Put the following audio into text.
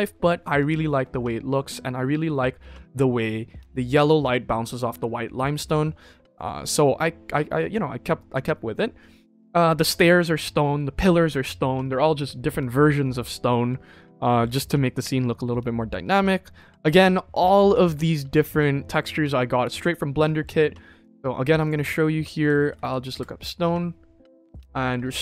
but I really like the way it looks, and I really like the way the yellow light bounces off the white limestone. So I kept with it. The stairs are stone, the pillars are stone. They're all just different versions of stone, just to make the scene look a little bit more dynamic. Again, all of these different textures I got straight from Blender Kit. So again, I'm going to show you here. I'll just look up stone, and